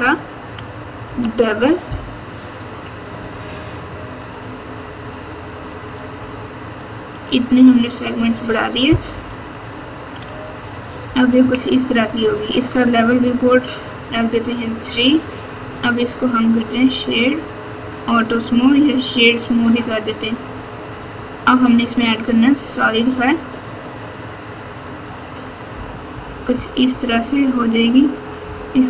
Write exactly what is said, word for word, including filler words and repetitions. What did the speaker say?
девет, इतने हमने सेगमेंट्स बढ़ा दिए। अब ये कुछ इस तरह की होगी। इसका लेवल रिपोर्ट रख देते हैं थ्री। अब इसको हम करते हैं शेड ऑटो स्मूथ या शेड स्मूथ ही कर देते हैं। अब हमने इसमें ऐड करना है सॉलिडिफाई, कुछ इस तरह से हो जाएगी। इस